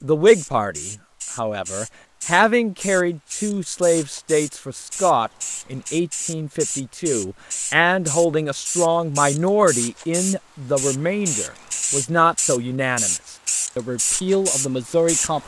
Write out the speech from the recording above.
The Whig Party, however, having carried 2 slave states for Scott in 1852 and holding a strong minority in the remainder, was not so unanimous. The repeal of the Missouri Compromise